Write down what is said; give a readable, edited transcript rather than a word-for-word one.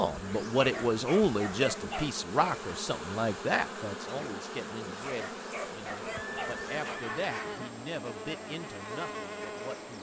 but what it was only just a piece of rock or something like that. That's always getting in the bread, you know. But after that, he never bit into nothing but what he